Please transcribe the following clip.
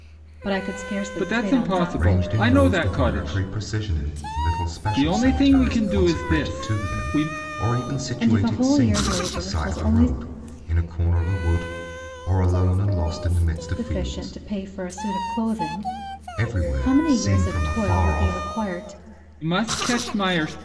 But I could scarcely. But that's impossible. I know that cottage. The only thing we can do is this. Or even situated singly at the side of a road, in a corner of a wood, or alone and lost in the midst of fields. Sufficient to pay for a suit of clothing. Everywhere, how many years of toil would be required? You must catch Myers